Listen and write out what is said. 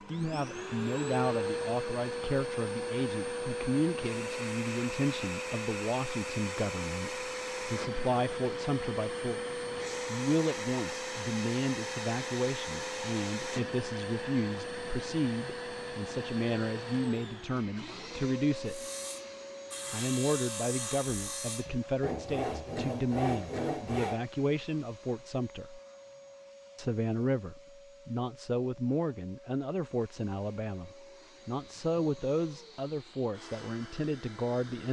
You have no doubt of the authorized character of the agent who communicated to you the intention of the Washington government to supply Fort Sumter by force. You will at once demand its evacuation, and, if this is refused, proceed, in such a manner as you may determine, to reduce it. I am ordered by the government of the Confederate States to demand the evacuation of Fort Sumter, Savannah River. Not so with Morgan and other forts in Alabama. Not so with those other forts that were intended to guard the